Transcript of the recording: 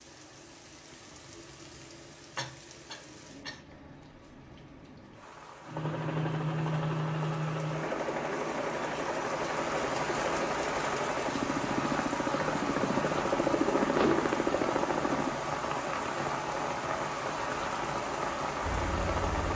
(no speech)